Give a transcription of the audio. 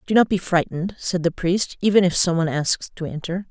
"Do not be frightened," said the priest, "even if someone asks to enter."